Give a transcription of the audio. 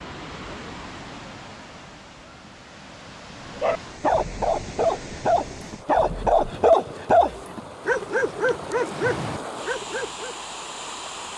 (no speech)